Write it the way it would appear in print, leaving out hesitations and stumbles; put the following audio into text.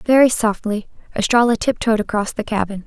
Very softly, Estrella tiptoed across the cabin.